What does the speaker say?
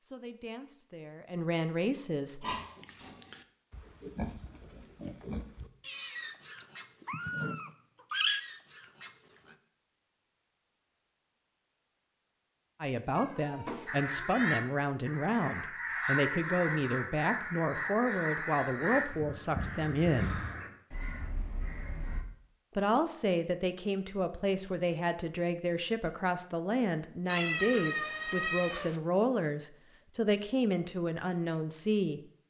So they danced there and ran races. About them and spun them round and round, and they could go neither back nor forward while the whirlpool sucked them in. But I'll say that they came to a place where they had to drag their ship across the land 9 days with ropes and rollers, till they came into an unknown sea.